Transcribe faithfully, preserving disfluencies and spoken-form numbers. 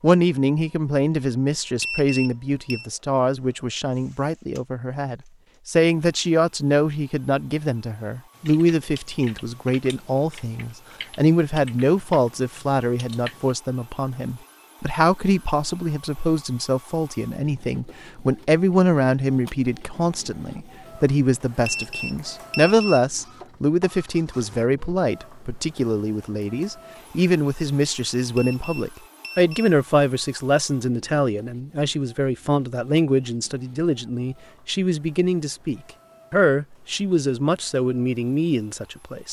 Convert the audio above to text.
One evening he complained of his mistress praising the beauty of the stars which were shining brightly over her head, saying that she ought to know he could not give them to her. Louis the Fifteenth was great in all things, and he would have had no faults if flattery had not forced them upon him. But how could he possibly have supposed himself faulty in anything, when everyone around him repeated constantly that he was the best of kings? Nevertheless, Louis the Fifteenth was very polite, particularly with ladies, even with his mistresses when in public. I had given her five or six lessons in Italian, and as she was very fond of that language and studied diligently, she was beginning to speak. Her, she was as much so in meeting me in such a place.